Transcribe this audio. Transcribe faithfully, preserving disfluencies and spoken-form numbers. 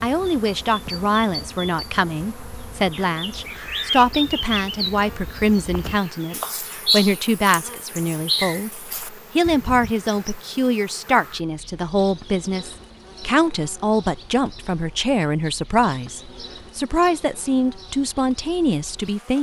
"I only wish Doctor Rylance were not coming," said Blanche, stopping to pant and wipe her crimson countenance when her two baskets were nearly full. "He'll impart his own peculiar starchiness to the whole business." Countess all but jumped from her chair in her surprise, surprise that seemed too spontaneous to be feigned.